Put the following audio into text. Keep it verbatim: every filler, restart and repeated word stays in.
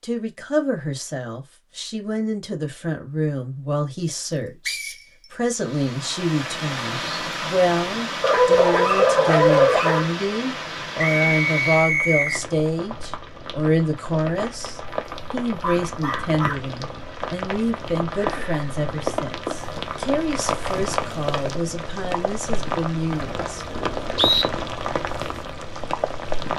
To recover herself, she went into the front room while he searched. Presently, she returned. Well, do you want to get in a comedy, or on the vaudeville stage, or in the chorus? He embraced me tenderly, and we've been good friends ever since. Terry's first call was upon Missus Bermudez.